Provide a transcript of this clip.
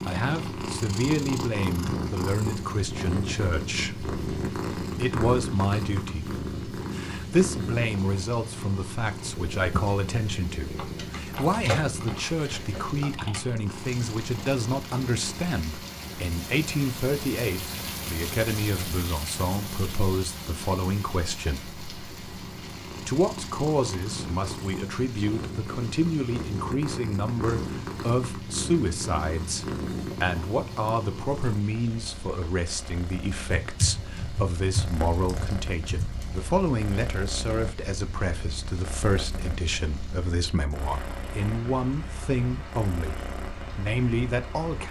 I have severely blamed the learned Christian Church. It was my duty. This blame results from the facts which I call attention to. Why has the Church decreed concerning things which it does not understand? In 1838, the Academy of Besançon proposed the following question. To what causes must we attribute the continually increasing number of suicides? And what are the proper means for arresting the effects of this moral contagion? The following letter served as a preface to the first edition of this memoir, in one thing only, namely that all